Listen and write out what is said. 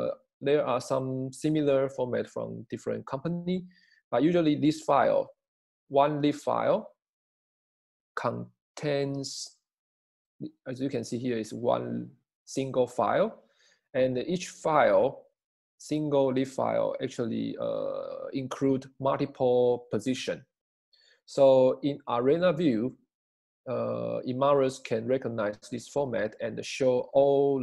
there are some similar format from different company, but usually this file, one lib file, contains, as you can see here, is one single file, and each file, single lib file, actually include multiple position. So in ArenaView, Imarus can recognize this format and show all